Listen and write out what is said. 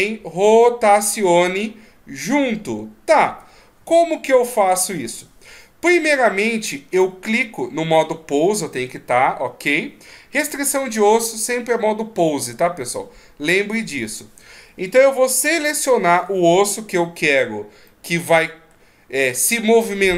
rotacione junto. Tá, como que eu faço isso? Primeiramente, eu clico no modo pose, eu tenho que estar, ok? Restrição de osso sempre é modo pose, tá, pessoal? Lembre disso. Então, eu vou selecionar o osso que eu quero que vai se movimentar